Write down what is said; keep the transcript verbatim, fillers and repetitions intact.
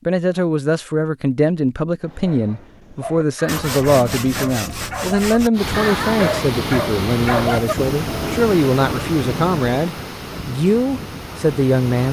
Benedetto was thus forever condemned in public opinion before the sentence of the law could be pronounced. "Well, then lend him the twenty francs," said the keeper, leaning on the other shoulder. "Surely you will not refuse a comrade." "You?" said the young man,